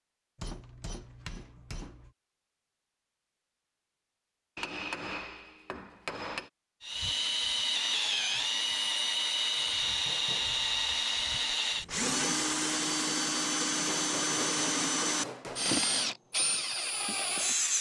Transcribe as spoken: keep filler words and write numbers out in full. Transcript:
(no speech)